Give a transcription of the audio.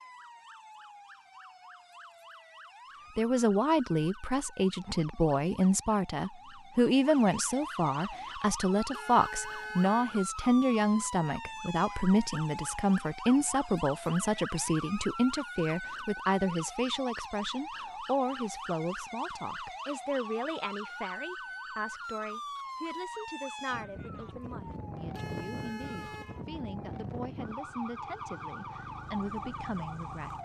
There was a widely press-agented boy in Sparta who even went so far as to let a fox gnaw his tender young stomach without permitting the discomfort inseparable from such a proceeding to interfere with either his facial expression or his flow of small talk. "Is there really any fairy?" asked Dory, who had listened to this narrative with open mouth. The interview, indeed, feeling that the boy had listened attentively and with a becoming regret.